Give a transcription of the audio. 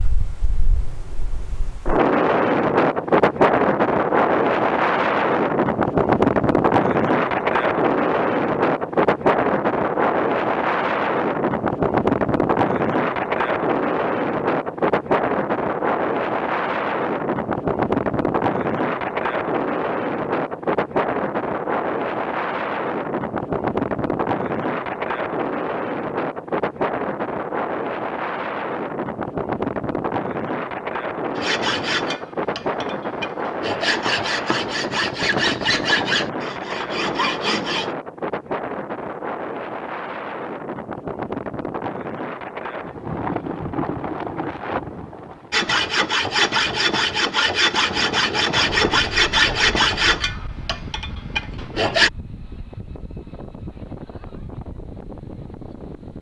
(no speech)